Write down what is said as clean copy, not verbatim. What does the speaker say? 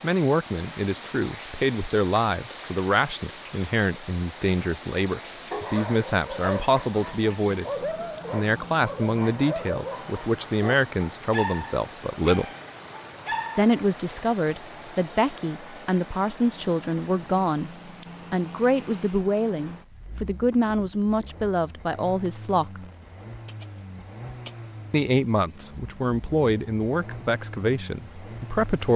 Many workmen, it is true, paid with their lives for the rashness inherent in these dangerous labors. But these mishaps are impossible to be avoided, and they are classed among the details with which the Americans trouble themselves but little. Then it was discovered that Becky and the parson's children were gone, and great was the bewailing, for the good man was much beloved by all his flock. The 8 months which were employed in the work of excavation, the preparatory